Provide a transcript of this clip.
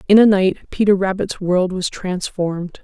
In a night, Peter Rabbit's world was transformed.